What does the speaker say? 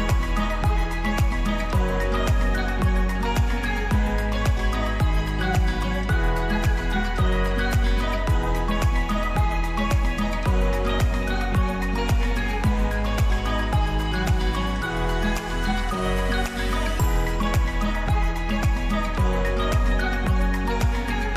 (no speech)